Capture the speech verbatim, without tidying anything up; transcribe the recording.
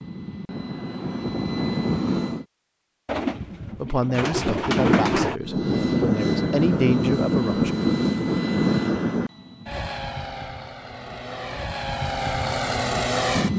upon their respective ambassadors when there is any danger of a rupture.